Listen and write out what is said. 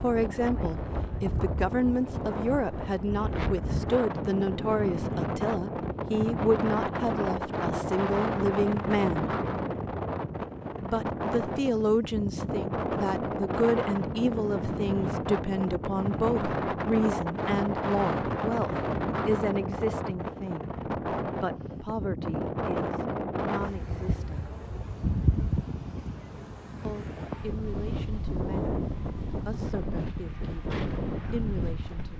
For example, if the governments of Europe had not withstood the notorious Attila, he would not have left a single living man. But the theologians think that the good and evil of things depend upon both reason and law. Wealth is an existing thing, but poverty is non-existent. For in relation to man, a serpent is evil. In relation to